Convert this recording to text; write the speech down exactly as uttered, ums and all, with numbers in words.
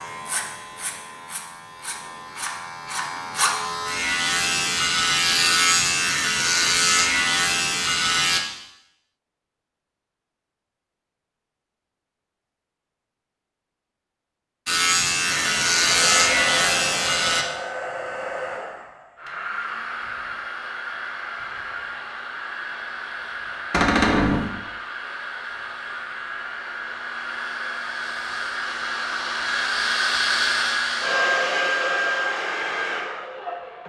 (no speech)